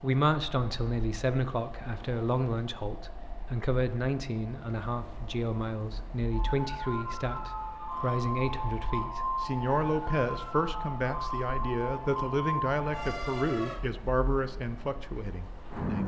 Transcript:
We marched on till nearly 7 o'clock after a long lunch halt and covered 19.5 geomiles, nearly 23 stacked, rising 800 feet. Senor Lopez first combats the idea that the living dialect of Peru is barbarous and fluctuating.